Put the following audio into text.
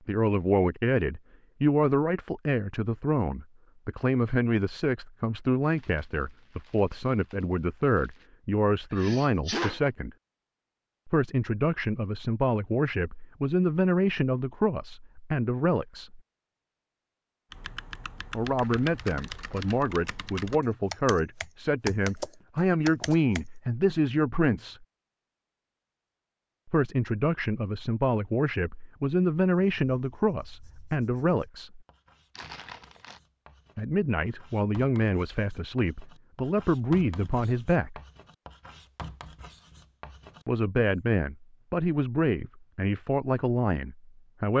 The Earl of Warwick added, "You are the rightful heir to the throne. The claim of Henry VI. comes through Lancaster, the 4th son of Edward III., yours through Lionel II." First introduction of a symbolic worship was in the veneration of the cross and of relics. A robber met them, but Margaret, with wonderful courage, said to him, "I am your queen, and this is your prince." First introduction of a symbolic worship was in the veneration of the cross and of relics. At midnight, while the young man was fast asleep, the leper breathed upon his back. Was a bad man, but he was brave, and he fought like a lion. However,